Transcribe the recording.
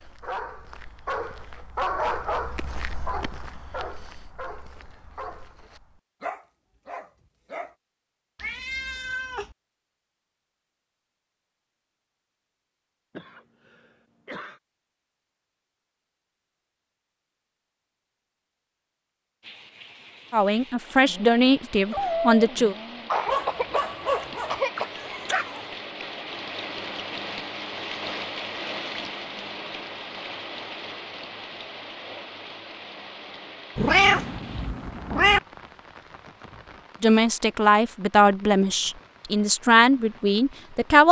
Having a fresh donative on the tour. Domestic life without blemish. In the strand between the cavalry